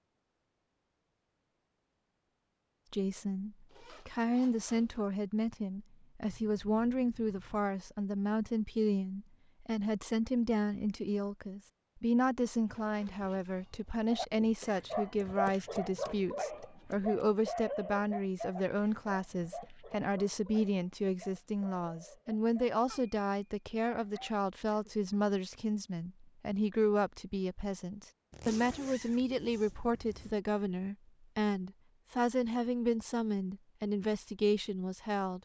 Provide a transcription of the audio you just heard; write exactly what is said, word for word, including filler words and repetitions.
Jason. Chiron the centaur had met him as he was wandering through the forest on the mountain Pelion, and had sent him down into Iolcus. Be not disinclined, however, to punish any such who give rise to disputes, or who overstep the boundaries of their own classes and are disobedient to existing laws. And when they also died, the care of the child fell to his mother's kinsmen, and he grew up to be a peasant. The matter was immediately reported to the governor, and, Phazon having been summoned, an investigation was held.